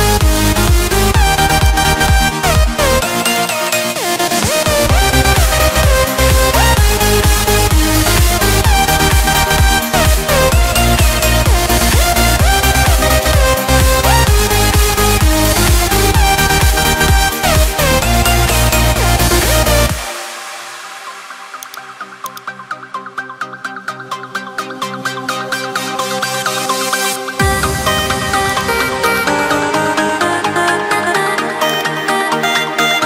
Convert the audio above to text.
(no speech)